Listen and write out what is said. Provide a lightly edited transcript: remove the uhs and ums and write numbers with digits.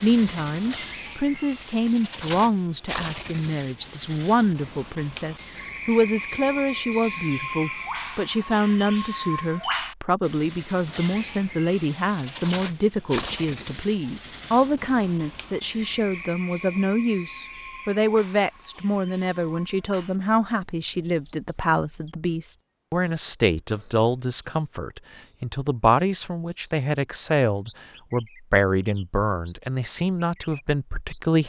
Meantime princes came in throngs to ask in marriage this wonderful Princess, who was as clever as she was beautiful, but she found none to suit her, probably because the more sense a lady has, the more difficult she is to please. All the kindness that she showed them was of no use, for they were vexed more than ever when she told them how happy she lived at the palace of the Beast. They were in a state of dull discomfort until the bodies from which they had exhaled were buried and burned, and they seemed not to have been particularly